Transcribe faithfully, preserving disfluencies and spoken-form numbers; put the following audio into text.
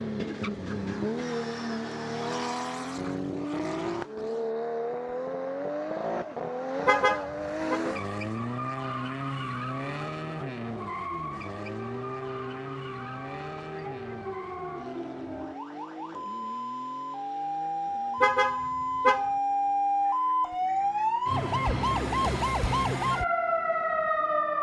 (no speech)